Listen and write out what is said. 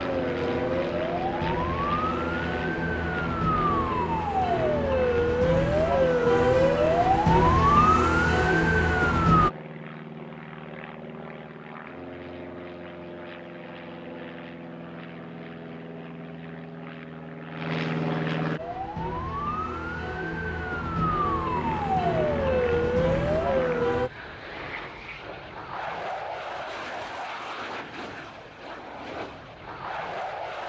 (no speech)